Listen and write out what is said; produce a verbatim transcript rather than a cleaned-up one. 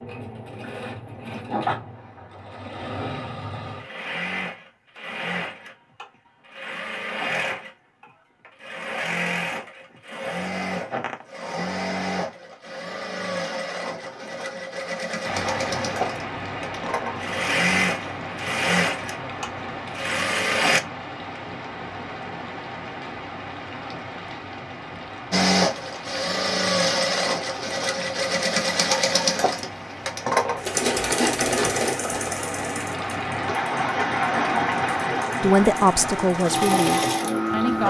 When the obstacle was removed,